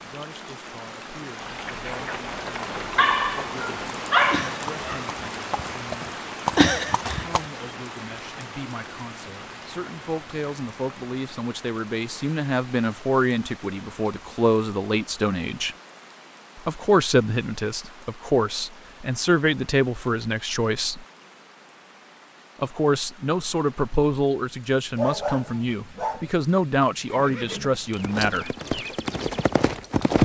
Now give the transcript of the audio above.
John Ishtar appeared as the Lord Redeemer, Gilgamesh, addressing Ea, saying, "Come, O Gilgamesh, and be my consort." Certain folk tales and the folk beliefs on which they were based seem to have been of hoary antiquity before the close of the Late Stone Age. "Of course," said the hypnotist, "of course," and surveyed the table for his next choice. Of course, no sort of proposal or suggestion must come from you, because no doubt she already distrusts you in the matter.